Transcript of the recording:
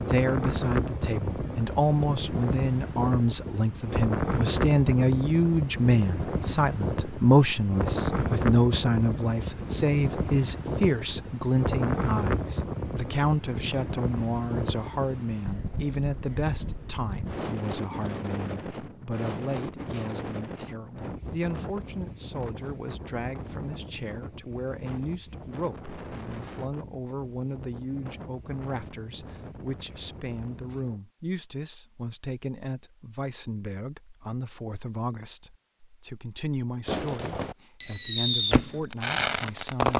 There beside the table, and almost within arm's length of him, was standing a huge man, silent, motionless, with no sign of life save his fierce, glinting eyes. The Count of Chateau Noir is a hard man. Even at the best time, he was a hard man. But of late, he has been terrible. The unfortunate soldier was dragged from his chair to where a noosed rope had been flung over one of the huge oaken rafters which spanned the room. Eustace was taken at Weissenberg on the 4th of August. To continue my story, at the end of a fortnight, my son